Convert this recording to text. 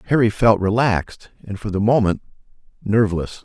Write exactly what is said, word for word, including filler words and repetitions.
Harry felt relaxed and, for the moment, nerveless.